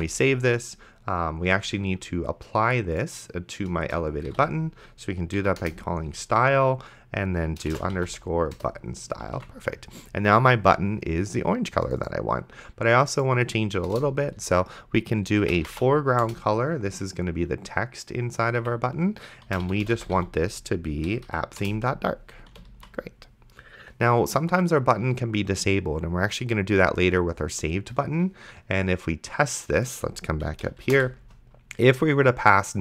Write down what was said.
We save this. We actually need to apply this to my elevated button. So we can do that by calling style and then do underscore button style. Perfect. And now my button is the orange color that I want, but I also want to change it a little bit. So we can do a foreground color. This is going to be the text inside of our button. And we just want this to be apptheme.dark. Great. Now, sometimes our button can be disabled, and we're actually going to do that later with our saved button. And if we test this, let's come back up here. If we were to pass